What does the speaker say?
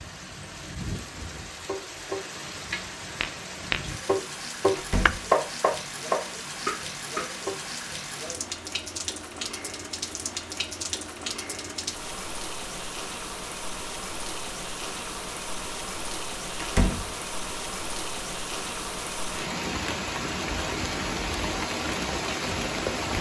(no speech)